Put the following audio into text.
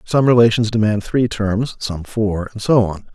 Some relations demand 3 terms, some 4, and so on.